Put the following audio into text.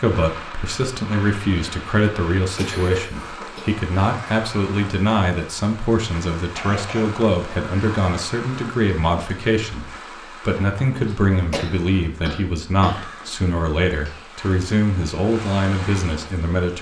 But persistently refused to credit the real situation. He could not absolutely deny that some portions of the terrestrial globe had undergone a certain degree of modification, but nothing could bring him to believe that he was not, sooner or later, to resume his old line of business in the Mediterranean.